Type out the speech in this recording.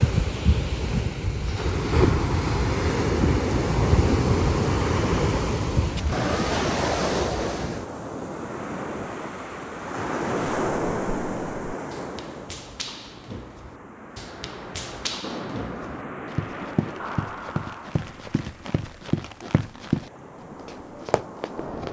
(no speech)